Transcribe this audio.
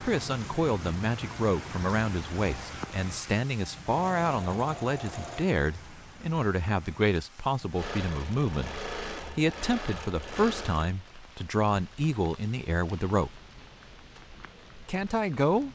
Chris uncoiled the magic rope from around his waist, and standing as far out on the rock ledge as he dared, in order to have the greatest possible freedom of movement, he attempted for the first time to draw an eagle in the air with the rope. "Can't I go?"